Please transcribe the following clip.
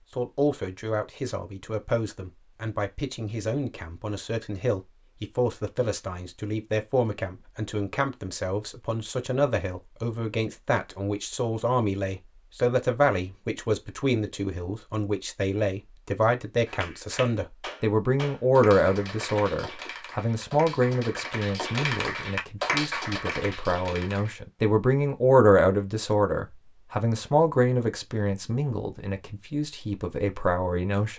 Saul also drew out his army to oppose them, and by pitching his own camp on a certain hill, he forced the Philistines to leave their former camp, and to encamp themselves upon such another hill, over against that on which Saul's army lay; so that a valley, which was between the two hills on which they lay, divided their camps asunder. They were bringing order out of disorder, having a small grain of experience mingled in a confused heap of a priori notion. They were bringing order out of disorder, having a small grain of experience mingled in a confused heap of a priori notion.